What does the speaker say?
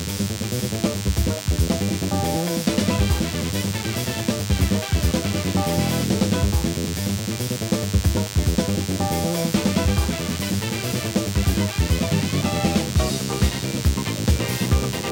(no speech)